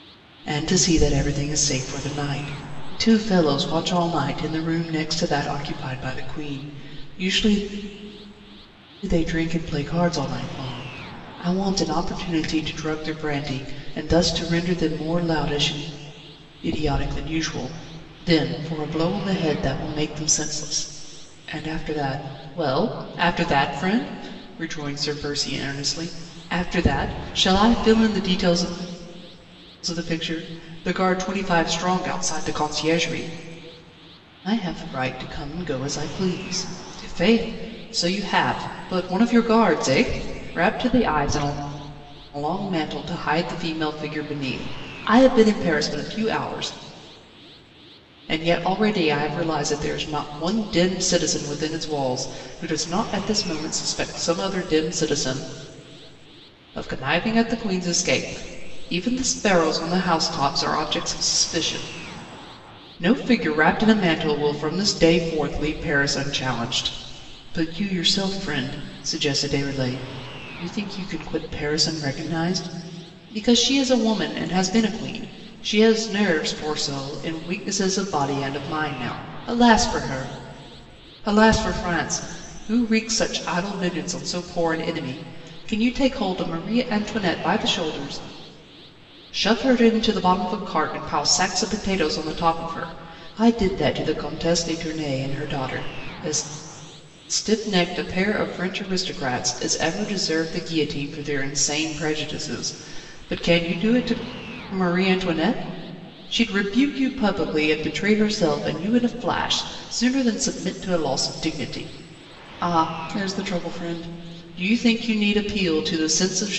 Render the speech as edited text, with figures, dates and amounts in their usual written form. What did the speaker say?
and to see that everything is safe for the night. 2 fellows watch all night in the room next to that occupied by the queen. Usually they drink and play cards all night long. I want an opportunity to drug their brandy, and thus to render them more loutish and idiotic than usual. Then, for a blow on the head that will make them senseless. And after that—" "Well, after that, friend?" rejoined Sir Percy earnestly. "After that, shall I fill in the details of the picture? The guard 25 strong outside the conciergerie. I have the right to come and go as I please." "Faith, so you have. But one of your guards, eh? Wrapped to the eyes in a long mantle to hide the female figure beneath. I have been in Paris but a few hours, and yet already I have realized that there is not one demmed citizen within its walls who does not at this moment suspect some other demmed citizen of conniving at the Queen's escape. Even the sparrows on the housetops are objects of suspicion. No figure wrapped in a mantle will from this day forth leave Paris unchallenged." "But you yourself, friend," suggested Déroulède, "you think you can quit Paris unrecognized?" "Because she is a woman, and has been a queen. She has nerves, poor soul, and weaknesses of body and of mind now. Alas for her! Alas for France, who wreaks such idle vengeance on so poor an enemy! Can you take hold of Marie Antoinette by the shoulders, shove her into the bottom of a cart, and pile sacks of potatoes on the top of her? I did that to the Comtesse de Tournay and her daughter, as stiff-necked a pair of French aristocrats as ever deserved the guillotine for their insane prejudices. But can you do it to Marie Antoinette? She'd rebuke you publicly and betray herself and you in a flash, sooner than submit to a loss of dignity." "Ah, there's the trouble, friend. Do you think you need appeal to the sense of